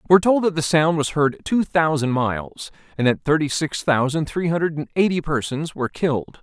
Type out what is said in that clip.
We're told that the sound was heard 2,000 miles and that 36,380 persons were killed.